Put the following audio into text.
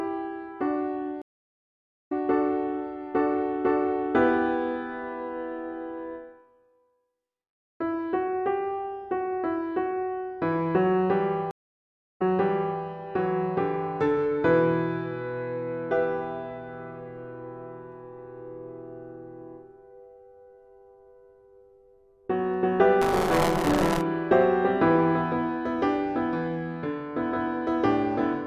(no speech)